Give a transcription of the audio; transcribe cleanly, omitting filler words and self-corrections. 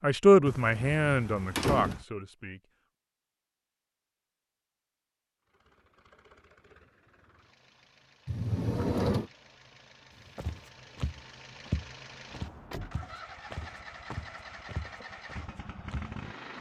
I stood with my hand on the cock, so to speak.